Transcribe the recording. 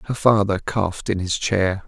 Her father coughed in his chair.